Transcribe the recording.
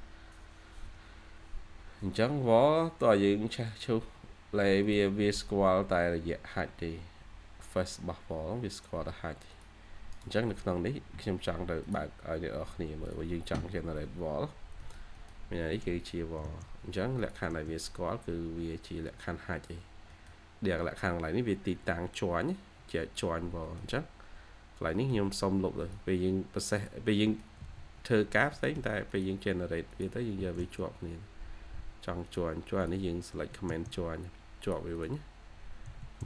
chẳng võ tòa dựng cha chú lại vì squall tại là dạ hạt thì first bạc võ vì squall là hạt chẳng được năng đấy khi chẳng được bạc ở địa này mà dương chẳng cho nó lại võ bây giờ cái chia võ chẳng lẽ khăn này vì squall cứ vì chỉ lẽ khăn hạt thì để lại khăn lại vì tì tàng choán chè choán võ chắc lại những nhôm xong lục rồi bây giờ thơ cáp đấy tại bây giờ generate vì tới giờ bị chuột này trong chuột nó dừng select comment chuột về vẫn